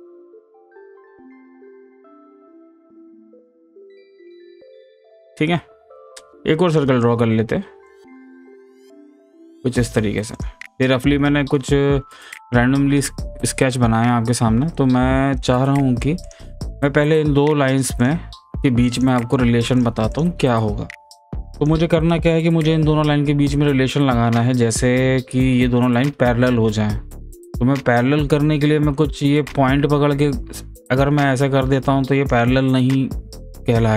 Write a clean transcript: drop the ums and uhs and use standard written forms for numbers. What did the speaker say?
ठीक है, एक और सर्कल ड्रॉ कर लेते हैं कुछ इस तरीके से। ये रफली मैंने कुछ रैंडमली स्केच बनाए हैं आपके सामने। तो मैं चाह रहा हूँ कि मैं पहले इन दो लाइंस में के बीच में आपको रिलेशन बताता हूँ क्या होगा। तो मुझे करना क्या है कि मुझे इन दोनों लाइन के बीच में रिलेशन लगाना है, जैसे कि ये दोनों लाइन पैरेलल हो जाएं। तो मैं पैरेलल करने के लिए मैं कुछ ये पॉइंट पकड़ के अगर मैं ऐसा कर देता हूँ तो ये पैरेलल नहीं कहलाएगा।